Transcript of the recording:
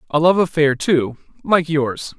A love affair too, like yours.